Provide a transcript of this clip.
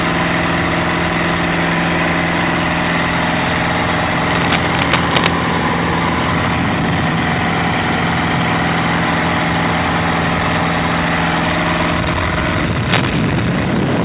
(no speech)